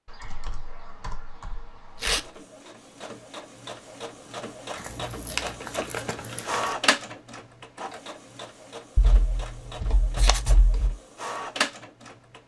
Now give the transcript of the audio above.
(no speech)